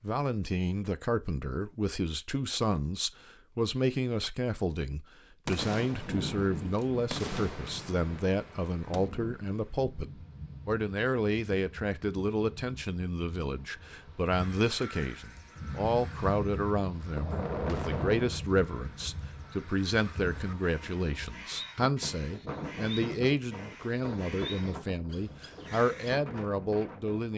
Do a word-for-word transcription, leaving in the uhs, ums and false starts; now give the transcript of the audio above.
Valentine the carpenter, with his two sons, was making a scaffolding designed to serve no less a purpose than that of an altar and a pulpit. Ordinarily they attracted little attention in the village, but on this occasion all crowded around them with the greatest reverence to present their congratulations. Hansei and the aged grandmother in the family are admirable delineations